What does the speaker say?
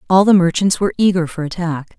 All the merchants were eager for attack.